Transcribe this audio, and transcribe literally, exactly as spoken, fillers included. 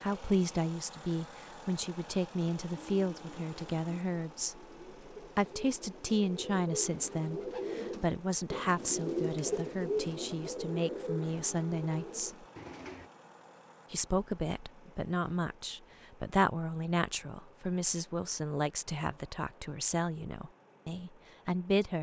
How pleased I used to be when she would take me into the fields with her to gather herbs. I've tasted tea in China since then, but it wasn't half so good as the herb tea she used to make for me Sunday nights. He spoke a bit, but not much, but that were only natural, for Missus Wilson likes to have the talk to hersel, you know, and bid her